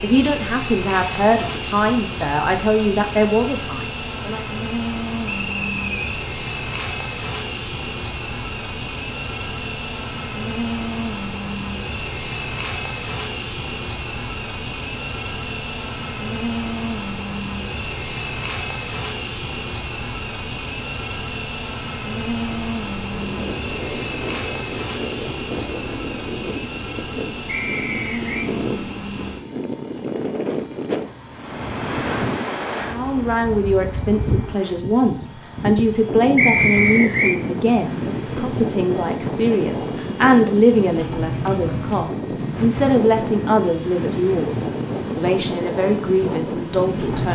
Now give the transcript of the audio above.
You don't happen to have heard of the time, sir. I tell you that there was a time. Around with your expensive pleasures once, and you could blaze up in a new scene again, profiting by experience, and living a little at others' cost, instead of letting others live at yours. Salvation in a very grievous, indulgent term.